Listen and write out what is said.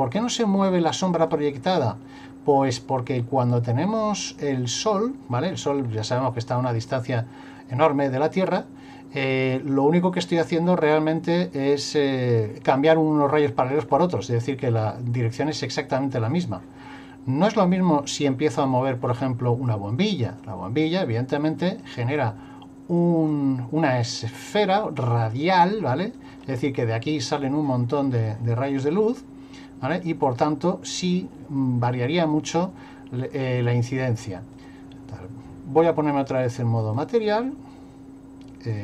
¿Por qué no se mueve la sombra proyectada? Pues porque cuando tenemos el Sol, ¿vale? El Sol ya sabemos que está a una distancia enorme de la Tierra. Lo único que estoy haciendo realmente es cambiar unos rayos paralelos por otros, es decir, que la dirección es exactamente la misma. No es lo mismo si empiezo a mover, por ejemplo, una bombilla. La bombilla, evidentemente, genera una esfera radial, ¿vale? Es decir, que de aquí salen un montón de rayos de luz, ¿vale? Y por tanto, sí variaría mucho la incidencia. Voy a ponerme otra vez en modo material.